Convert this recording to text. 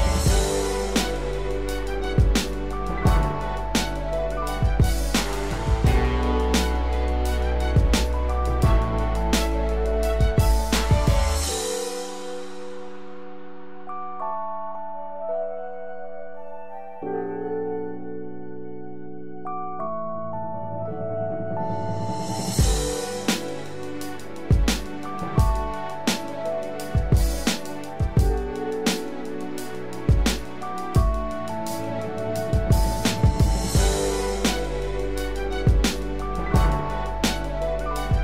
(no speech)